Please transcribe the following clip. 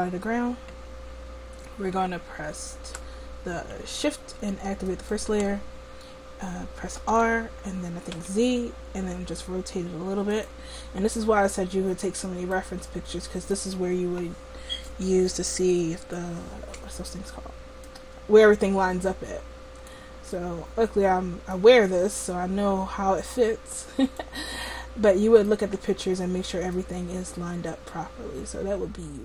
the ground. We're going to press the shift and activate the first layer. Press R and then I think Z, and then just rotate it a little bit. And this is why I said you would take so many reference pictures, because this is where you would use to see if what's those things called, where everything lines up at. So luckily I wear this, so I know how it fits. But you would look at the pictures and make sure everything is lined up properly. So that would be